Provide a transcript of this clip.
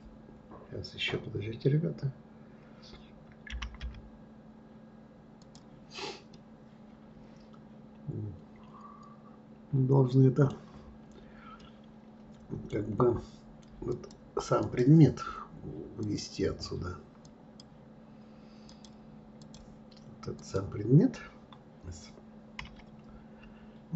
Сейчас еще подождите, ребята. Мы должны это как бы вот сам предмет вывести отсюда. Этот сам предмет